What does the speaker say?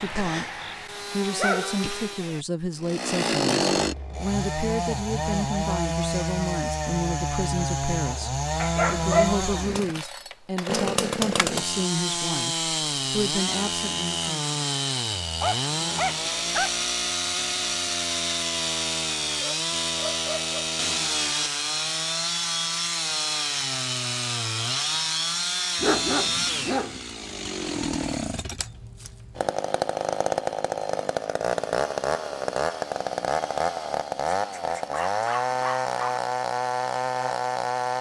DuPont, he recited some particulars of his late sufferings, when it appeared that he had been confined for several months in one of the prisons of Paris, with little hope of release, and without the comfort of seeing his wife, who had been absent in the country.